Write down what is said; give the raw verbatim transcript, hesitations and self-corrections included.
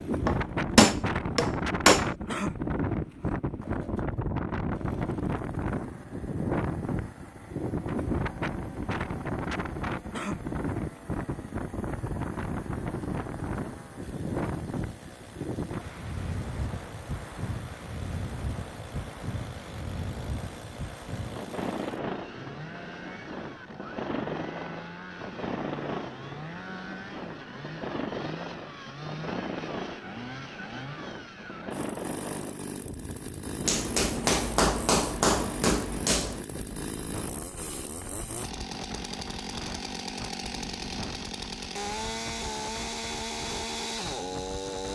(no speech)